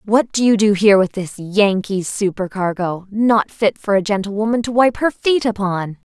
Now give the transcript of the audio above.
What do you do here with this Yankee supercargo, not fit for a gentlewoman to wipe her feet upon?